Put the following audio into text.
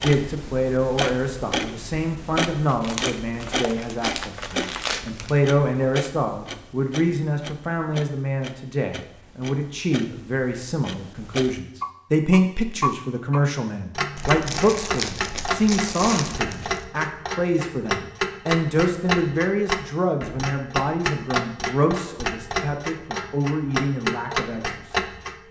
give to Plato or Aristotle the same fund of knowledge that man today has access to, and Plato and Aristotle would reason as profoundly as the man of today and would achieve very similar conclusions. They paint pictures for the commercial man, write books for them, sing songs for them, act plays for them, and dose them with various drugs when their bodies have grown gross or dyspeptic from overeating and lack of exercise.